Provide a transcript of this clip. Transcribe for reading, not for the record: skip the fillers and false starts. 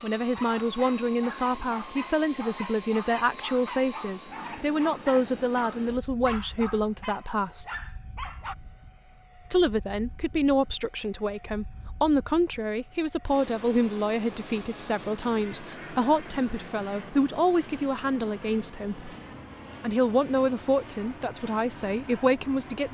Whenever his mind was wandering in the far past, he fell into this oblivion of their actual faces. They were not those of the lad and the little wench who belonged to that past. Tulliver, then, could be no obstruction to Wakem. On the contrary, he was a poor devil whom the lawyer had defeated several times, a hot-tempered fellow who would always give you a handle against him. And he'll want no other fortune, that's what I say, if Wakem was to get